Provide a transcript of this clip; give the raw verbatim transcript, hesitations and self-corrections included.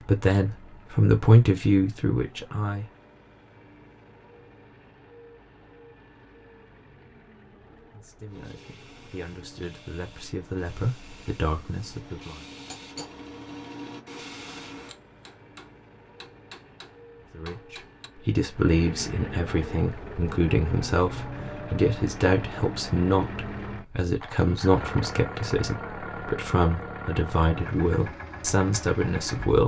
But then, from the point of view through which I stimulated, he understood the leprosy of the leper, the darkness of the blind, the rich. He disbelieves in everything, including himself, and yet his doubt helps him not, as it comes not from skepticism, but from a divided will, some stubbornness of will.